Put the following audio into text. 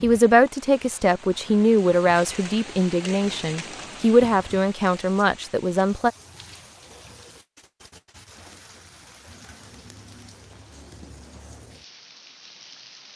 He was about to take a step which he knew would arouse her deep indignation. He would have to encounter much that was unpleasant.